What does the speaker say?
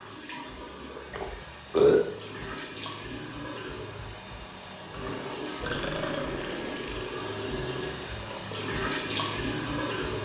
(no speech)